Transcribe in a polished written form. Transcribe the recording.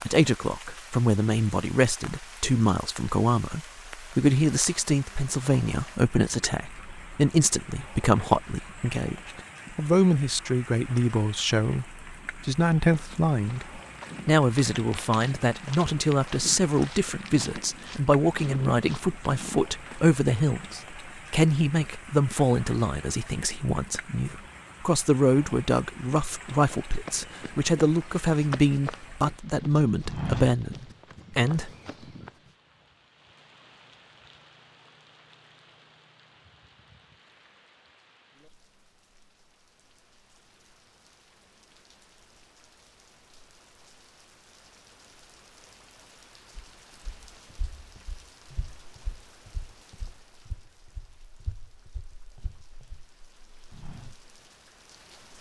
At 8 o'clock, from where the main body rested, 2 miles from Coamo, we could hear the 16th Pennsylvania open its attack, and instantly become hotly engaged. Of Roman history great Libor's show, it is 9/10 flying. Now a visitor will find that not until after several different visits, and by walking and riding foot by foot over the hills, can he make them fall into line as he thinks he once knew. Across the road were dug rough rifle pits, which had the look of having been, but that moment, abandoned. And